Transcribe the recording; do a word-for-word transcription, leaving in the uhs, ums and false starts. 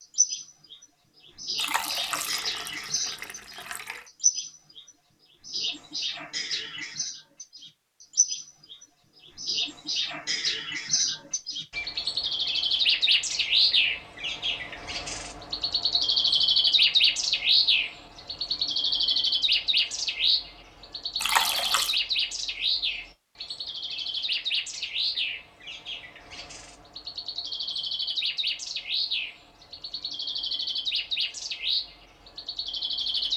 (no speech)